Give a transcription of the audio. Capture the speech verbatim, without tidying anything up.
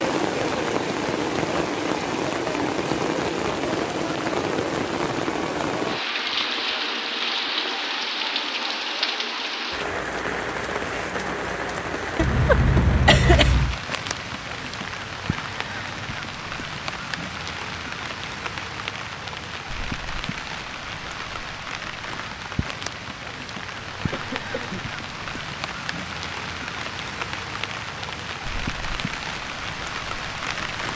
(no speech)